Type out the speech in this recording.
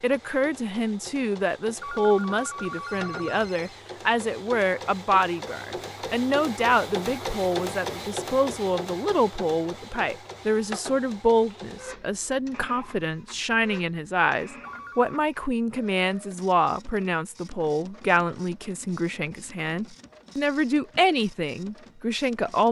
It occurred to him too that this pole must be the friend of the other, as it were, a bodyguard. And no doubt the big pole was at the disposal of the little pole with the pipe. There was a sort of boldness, a sudden confidence shining in his eyes. "What my queen commands is law," pronounced the pole, gallantly kissing Grushenka's hand. "Never do anything!" Grushenka